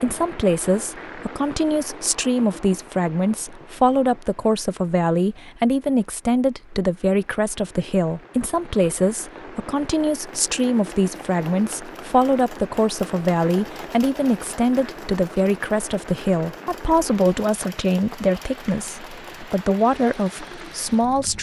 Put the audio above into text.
In some places, a continuous stream of these fragments followed up the course of a valley and even extended to the very crest of the hill. In some places, a continuous stream of these fragments followed up the course of a valley and even extended to the very crest of the hill. Not possible to ascertain their thickness, but the water of small streams